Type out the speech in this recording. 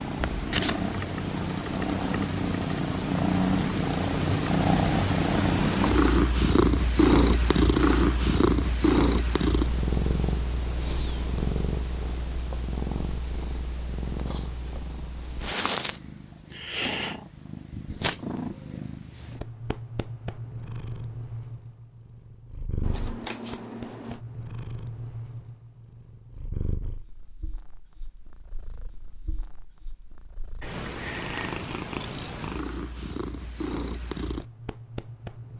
(no speech)